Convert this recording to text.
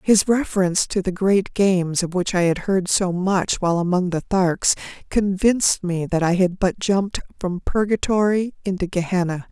His reference to the great games of which I had heard so much while among the Tharks convinced me that I had but jumped from purgatory into Gehenna.